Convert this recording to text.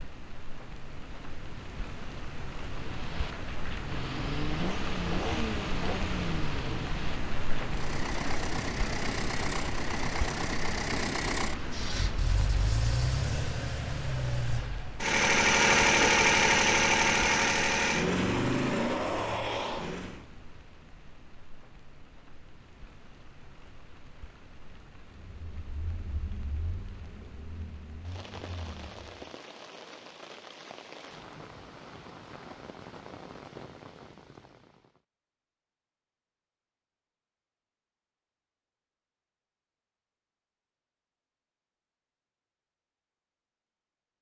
(no speech)